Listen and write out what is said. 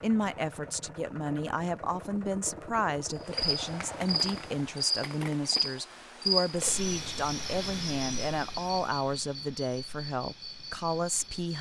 In my efforts to get money, I have often been surprised at the patience and deep interest of the ministers who are besieged on every hand and at all hours of the day for help. Collis P.